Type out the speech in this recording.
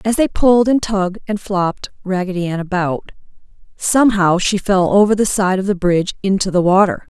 As they pulled and tugged and flopped Raggedy Ann about, somehow she fell over the side of the bridge into the water.